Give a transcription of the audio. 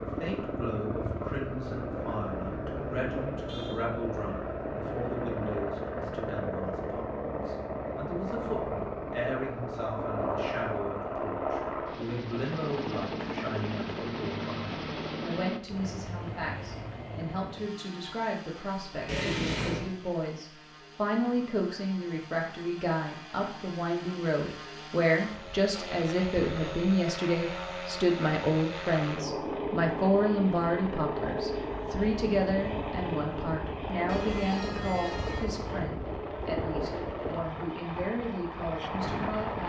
A faint glow of crimson firelight reddened the gravel drive before the windows of Mr. Dunbar's apartments, and there was a footman airing himself under the shadow of the porch, with a glimmer of light shining out of the door behind. I went to Mrs. Halifax and helped her to describe the prospect to the inquisitive boys, finally coaxing the refractory Guy up the winding road, where, just as if it had been yesterday, stood my old friends, my 4 Lombardy poplars, 3 together and 1 apart. Now began to call his friend, at least one who invariably called Mr. Halifax